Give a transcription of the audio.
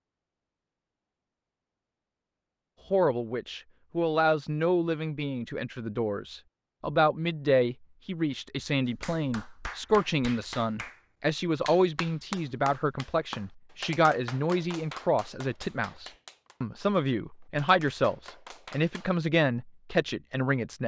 Horrible witch, who allows no living being to enter the doors. About midday, he reached a sandy plain, scorching in the sun. As she was always being teased about her complexion, she got as noisy and cross as a titmouse. Some of you, and hide yourselves, and if it comes again, catch it and wring its neck.